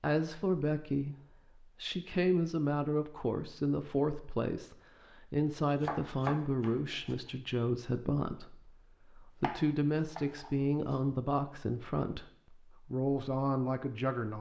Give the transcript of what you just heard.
As for Becky, she came as a matter of course in the 4th place inside of the fine barouche Mr. Joes had bought, the 2 domestics being on the box in front. Rolls on like a juggernaut.